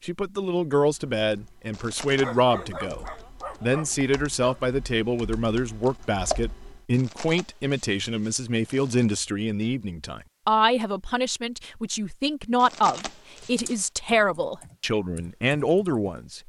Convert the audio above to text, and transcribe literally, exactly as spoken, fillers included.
She put the little girls to bed and persuaded Rob to go, then seated herself by the table with her mother's work basket in quaint imitation of Missus Mayfield's industry in the evening time. I have a punishment which you think not of. It is terrible. Children and older ones